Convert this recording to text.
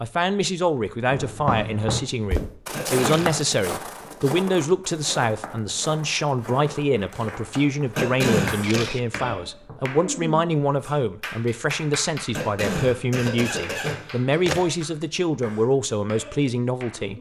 I found Mrs. Ulrich without a fire in her sitting room. It was unnecessary. The windows looked to the south, and the sun shone brightly in upon a profusion of geraniums and European flowers, at once reminding one of home, and refreshing the senses by their perfume and beauty. The merry voices of the children were also a most pleasing novelty.